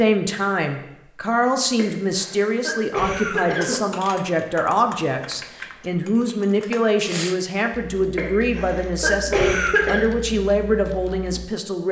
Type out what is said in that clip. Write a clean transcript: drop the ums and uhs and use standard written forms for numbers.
Same time, Carl seemed mysteriously occupied with some object or objects, in whose manipulation he was hampered to a degree by the necessity under which he labored of holding his pistol